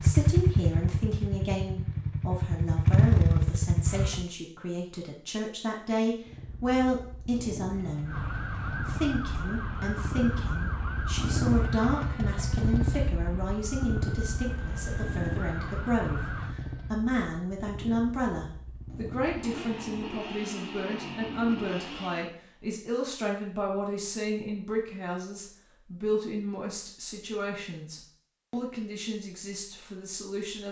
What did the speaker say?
Sitting here and thinking again of her lover, or of the sensation she had created at church that day, well, it is unknown. Thinking and thinking, she saw a dark masculine figure arising into distinctness at the further end of the grove, a man without an umbrella. The great difference in the properties of burnt and unburnt clay is illustrated by what is seen in brick houses built in moist situations. All the conditions exist for the solution of